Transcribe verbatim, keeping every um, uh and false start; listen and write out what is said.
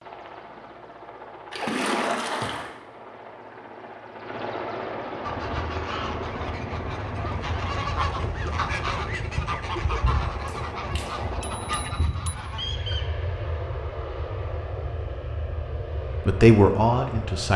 But they were awed into silence.